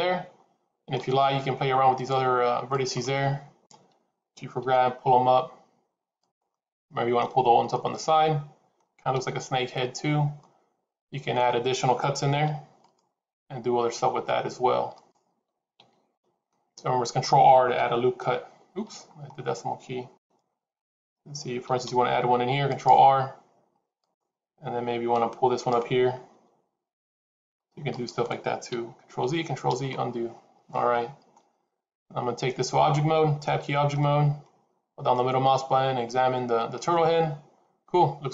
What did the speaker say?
there. And if you like, you can play around with these other vertices there. So you can grab, pull them up. Maybe you want to pull the ones up on the side. Kind of looks like a snake head too. You can add additional cuts in there and do other stuff with that as well. So remember, it's Control R to add a loop cut. Oops, I hit the decimal key. Let's see, for instance, you want to add one in here, Control R. And then maybe you want to pull this one up here. You can do stuff like that too. Control Z, undo. All right. I'm going to take this to object mode, tab key object mode, hold down the middle mouse button, examine the turtle head. Cool. Looks